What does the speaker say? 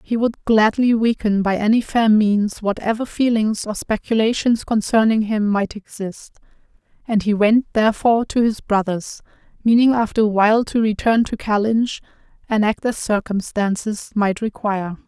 He would gladly weaken by any fair means whatever feelings or speculations concerning him might exist. And he went therefore to his brothers, meaning after a while to return to Kellynch and act as circumstances might require.